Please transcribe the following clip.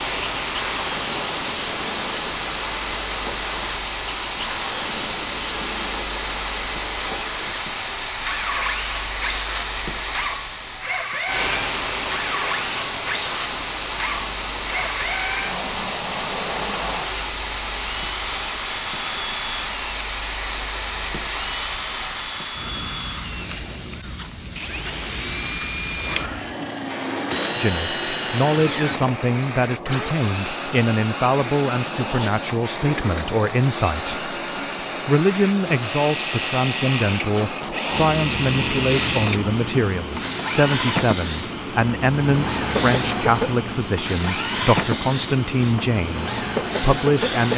Knowledge is something that is contained in an infallible and supernatural statement or insight. Religion exalts the transcendental, science manipulates only the material. 77. An eminent French Catholic physician, Dr. Constantine James, published an